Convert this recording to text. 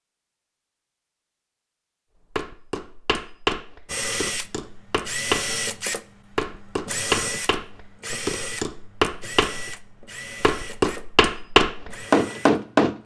(no speech)